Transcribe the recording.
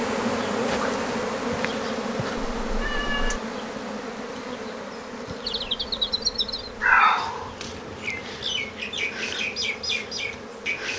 (no speech)